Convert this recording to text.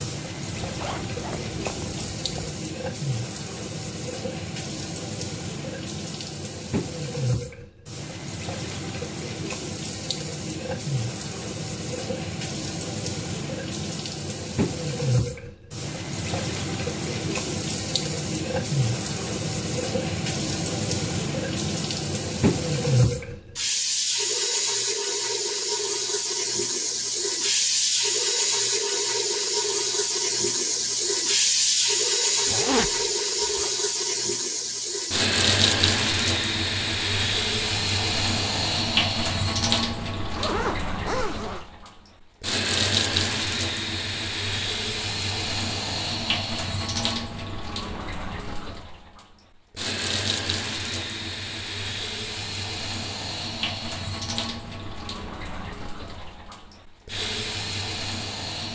(no speech)